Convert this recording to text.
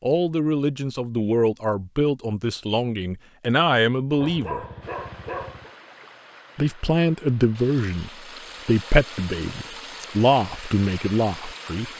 All the religions of the world are built on this longing, and I am a believer. They've planned a diversion. They pet the baby, laugh to make it laugh, see?